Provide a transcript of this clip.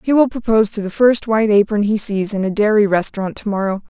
He will propose to the first white apron he sees in a dairy restaurant tomorrow.